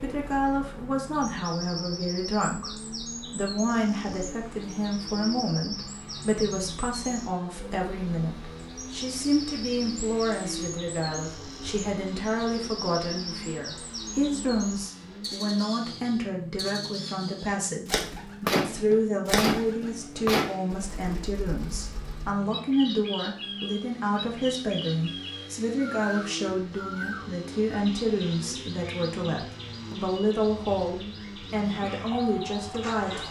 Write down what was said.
Petrikhalov was not, however, very drunk. The wine had affected him for a moment, but it was passing off every minute. She seemed to be in Florence with Petrikhalov. She had entirely forgotten her fear. His rooms were not entered directly from the passage, but through the landlady's 2 almost empty rooms. Unlocking a door leading out of his bedroom, Svidrigailov showed Dunya the 2 empty rooms that were to let, the little hall, and had only just arrived